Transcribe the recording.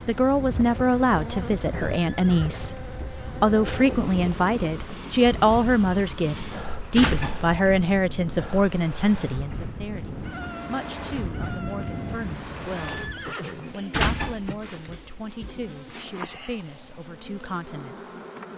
The girl was never allowed to visit her Aunt Anise. Although frequently invited, she had all her mother's gifts, deepened by her inheritance of Morgan intensity and sincerity, much too of the Morgan firmness of will. When Jocelyn Morgan was 22, she was famous over 2 continents.